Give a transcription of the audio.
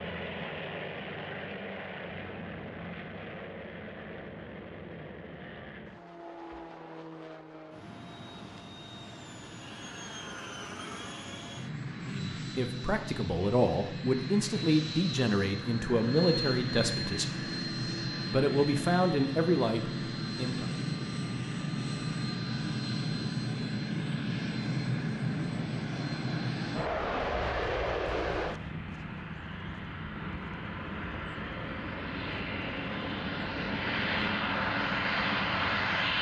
If practicable at all, would instantly degenerate into a military despotism. But it will be found in every light in time.